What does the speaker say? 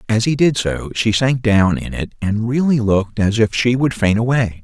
As he did so, she sank down in it and really looked as if she would faint away.